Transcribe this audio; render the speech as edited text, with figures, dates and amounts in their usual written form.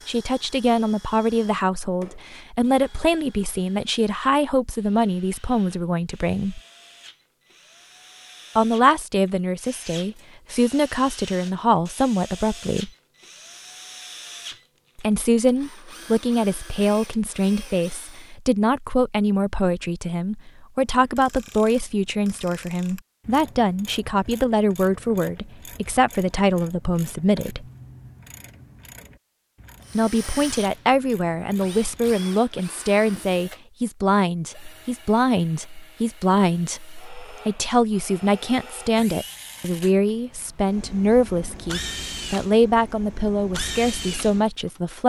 She touched again on the poverty of the household, and let it plainly be seen that she had high hopes of the money these poems were going to bring. On the last day of the nurse's stay, Susan accosted her in the hall somewhat abruptly. And Susan, looking at his pale, constrained face, did not quote any more poetry to him, or talk about the glorious future in store for him. That done, she copied the letter word for word, except for the title of the poem submitted. And I'll be pointed at everywhere, and they'll whisper and look and stare and say, "He's blind, he's blind, he's blind." I tell you, Susan, I can't stand it. The weary, spent, nerveless Keith that lay back on the pillow with scarcely so much as the flush